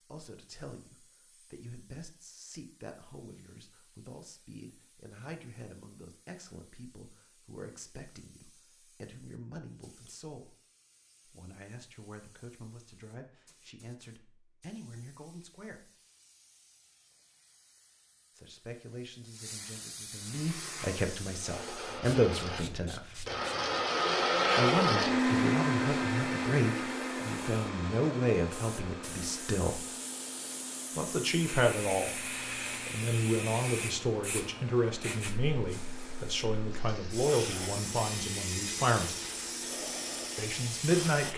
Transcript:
Also to tell you that you had best seek that home of yours with all speed and hide your head among those excellent people who are expecting you and whom your money will console." When I asked her where the coachman was to drive, she answered, "Anywhere near Golden Square." Such speculations as it engendered within me, I kept to myself, and those were think enough. I wondered if your loving heart would not break, and you found no way of helping it to be still. But the chief had it all, and then he went on with the story which interested me mainly as showing the kind of loyalty one finds among these firemen. Station's midnight